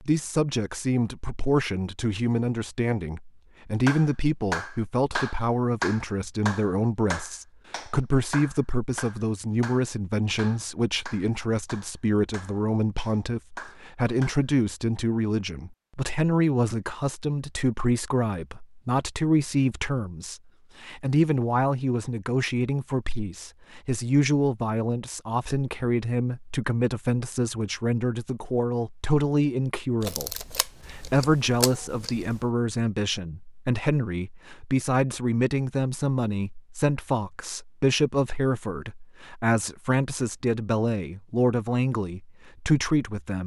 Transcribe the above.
These subjects seemed proportioned to human understanding, and even the people who felt the power of interest in their own breasts could perceive the purpose of those numerous inventions which the interested spirit of the Roman pontiff had introduced into religion. But Henry was accustomed to prescribe, not to receive terms, and even while he was negotiating for peace, his usual violence often carried him to commit offenses which rendered the quarrel totally incurable. Ever jealous of the emperor's ambition, and Henry, besides remitting them some money, sent Fox, Bishop of Hereford, as Francis did Belay, Lord of Langley, to treat with them.